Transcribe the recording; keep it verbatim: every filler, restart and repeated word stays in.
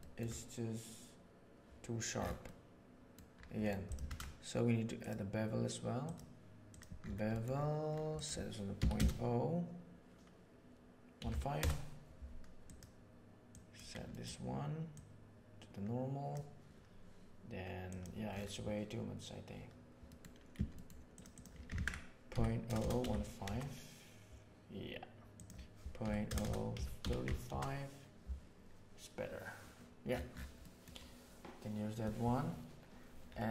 it's just too sharp again, so we need to add a bevel as well. Bevel, set this on the point zero one five, set this one to the normal, then yeah, it's way too much, I think. zero point zero zero one five, yeah, zero point zero zero three five, it's better, yeah. Then here's that one.